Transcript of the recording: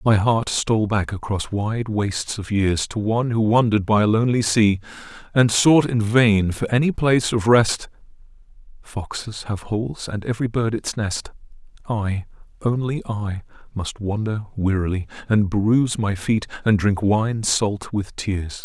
My heart stole back across wide wastes of years to one who wandered by a lonely sea and sought in vain for any place of rest. Foxes have holes and every bird its nest. I, only I, must wander wearily and bruise my feet and drink wine salt with tears.